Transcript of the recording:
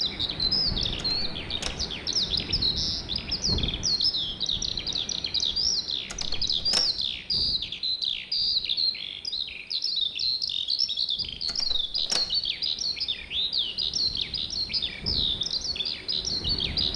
(no speech)